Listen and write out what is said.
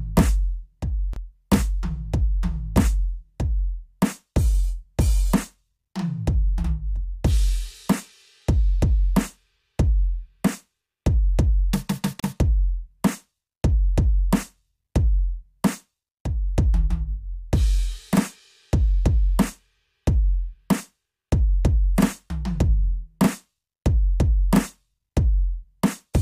(no speech)